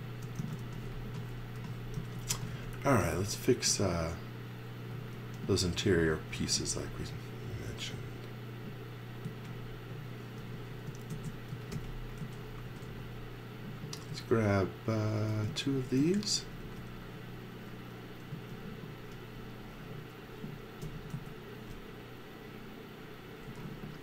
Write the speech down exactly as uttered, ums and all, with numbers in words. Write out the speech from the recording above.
All right, let's fix uh, those interior pieces like we mentioned. Let's grab uh, two of these.